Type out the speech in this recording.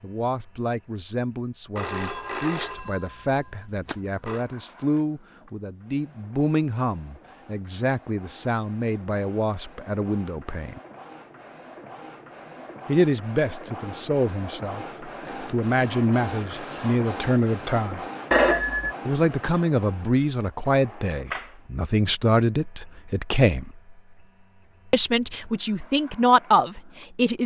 The wasp-like resemblance was increased by the fact that the apparatus flew with a deep booming hum, exactly the sound made by a wasp at a window pane. He did his best to console himself, to imagine matters near the turn of the tide. It was like the coming of a breeze on a quiet day. Nothing started it, it came. Punishment which you think not of. It is